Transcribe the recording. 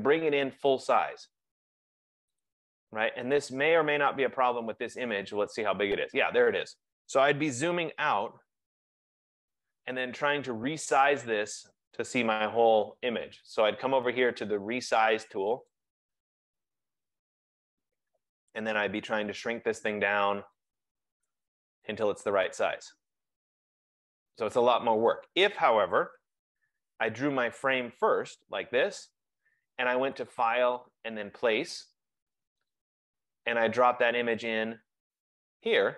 bring it in full size, right? And this may or may not be a problem with this image. Let's see how big it is. Yeah, there it is. So I'd be zooming out and then trying to resize this to see my whole image. So I'd come over here to the resize tool. And then I'd be trying to shrink this thing down until it's the right size. So it's a lot more work. If, however, I drew my frame first like this, and I went to File and then Place, and I dropped that image in here,